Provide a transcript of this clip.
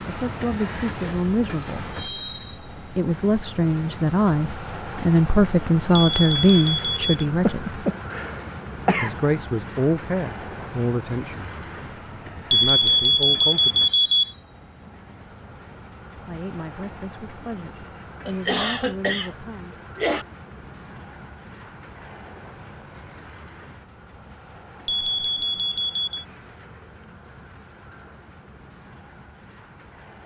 Such lovely creatures were miserable. It was less strange that I, an imperfect and solitary being, should be wretched. His Grace was all care, all attention. His Majesty all confidence. I ate my breakfast with pleasure, and was about to remove a pen.